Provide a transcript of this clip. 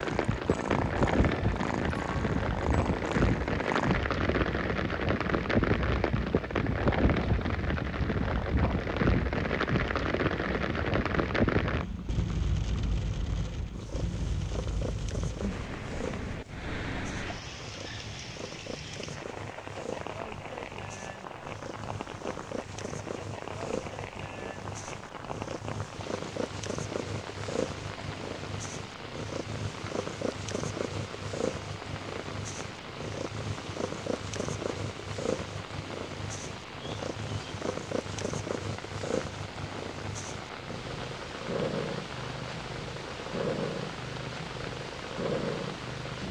(no speech)